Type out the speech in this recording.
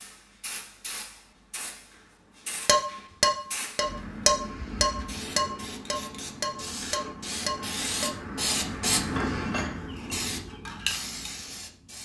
(no speech)